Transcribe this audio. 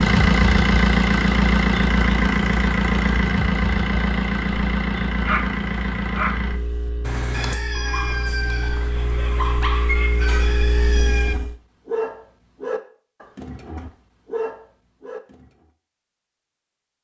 (no speech)